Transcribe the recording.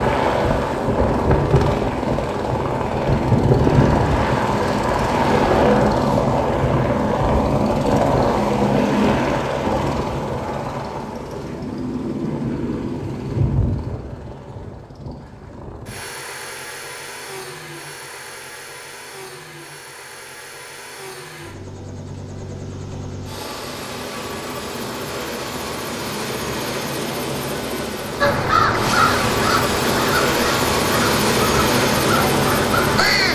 (no speech)